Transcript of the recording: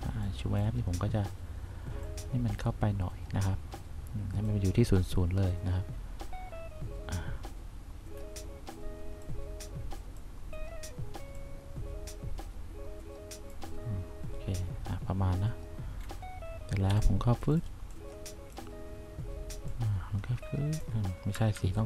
ชูแวบนี่ผมก็จะให้มันเข้าไปหน่อยนะครับให้มันอยู่ที่00เลยนะครับโอเคประมาณนะเสร็จแล้วผมก็ฟื้นไม่ใช่สิต้อง